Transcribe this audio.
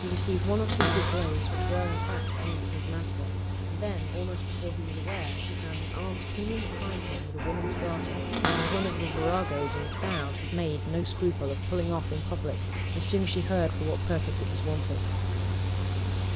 He received 1 or 2 good blows, which were in fact aimed at his master, and then, almost before he was aware, he found his arms pinioned behind him with a woman's garter, which one of the viragos in the crowd had made no scruple of pulling off in public as soon as she heard for what purpose it was wanted.